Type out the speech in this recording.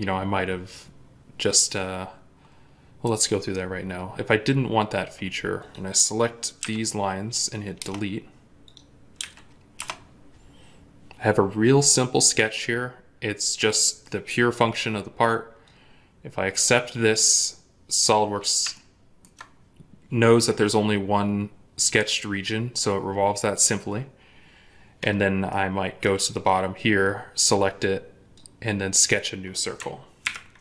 I might have just, well, let's go through that right now. If I didn't want that feature and I select these lines and hit delete, I have a real simple sketch here. It's just the pure function of the part. If I accept this, SOLIDWORKS knows that there's only one sketched region, so it revolves that simply. And then I might go to the bottom here, select it, and then sketch a new circle.